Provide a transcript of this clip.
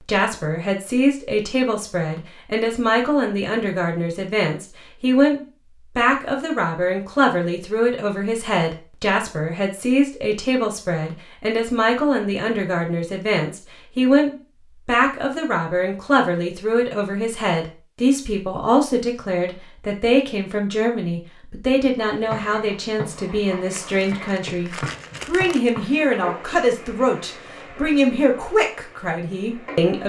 Jasper had seized a table spread, and as Michael and the undergardeners advanced, he went back of the robber and cleverly threw it over his head. Jasper had seized a table spread, and as Michael and the undergardeners advanced, he went back of the robber and cleverly threw it over his head. These people also declared that they came from Germany, but they did not know how they chanced to be in this strange country. "Bring him here, and I'll cut his throat. Bring him here quick," cried he.